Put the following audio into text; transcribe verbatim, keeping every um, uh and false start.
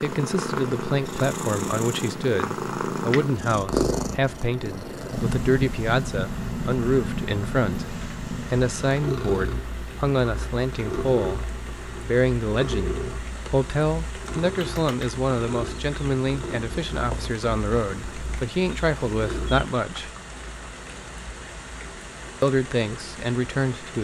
It consisted of the plank platform on which he stood, a wooden house, half-painted, with a dirty piazza, unroofed in front, and a signboard hung on a slanting pole, bearing the legend, Hotel. Conductor Slum is one of the most gentlemanly and efficient officers on the road, but he ain't trifled with, not much. Eldred thanks, and returned to